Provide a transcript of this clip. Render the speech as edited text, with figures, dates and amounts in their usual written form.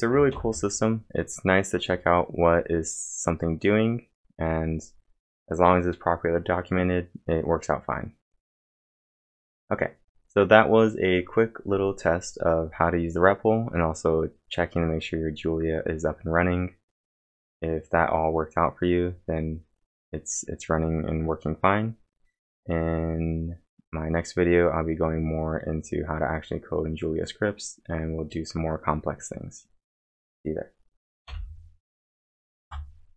It's a really cool system. It's nice to check out what is something doing, and as long as it's properly documented, it works out fine. Okay, so that was a quick little test of how to use the REPL and also checking to make sure your Julia is up and running. If that all worked out for you, then it's running and working fine. In my next video, I'll be going more into how to actually code in Julia scripts, and we'll do some more complex things. See you there.